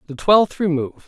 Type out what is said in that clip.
The 12th remove.